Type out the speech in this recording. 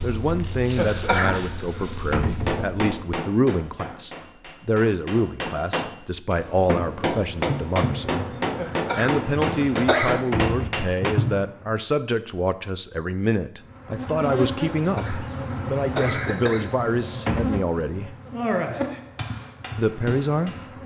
There's one thing that's the matter with Gopher Prairie, at least with the ruling class. There is a ruling class, despite all our professions of democracy. And the penalty we tribal rulers pay is that our subjects watch us every minute. I thought I was keeping up, but I guess the village virus had me already. All right. The Perrys are?